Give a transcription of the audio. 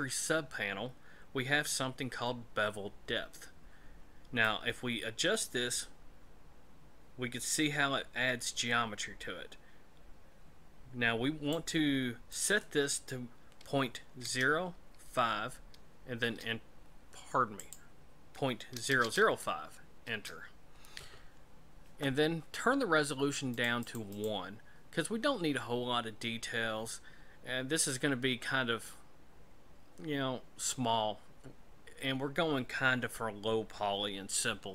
subpanel, we have something called bevel depth. Now if we adjust this, we can see how it adds geometry to it. Now we want to set this to 0.05 and then 0.005, enter. And then turn the resolution down to 1 because we don't need a whole lot of details, and this is going to be kind of, you know, small, and we're going kind of for low poly and simple.